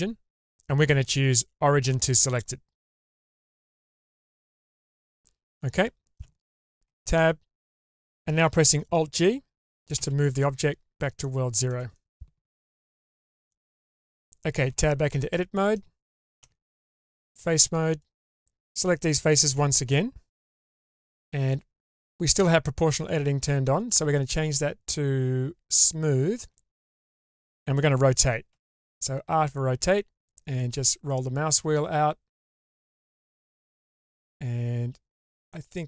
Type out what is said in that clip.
and we're going to choose origin to selected. Okay, tab, and now pressing Alt-G just to move the object back to world 0. Okay, tab back into edit mode, face mode, select these faces once again, and we still have proportional editing turned on, so we're going to change that to smooth, and we're going to rotate. So R for rotate, and just roll the mouse wheel out, and I think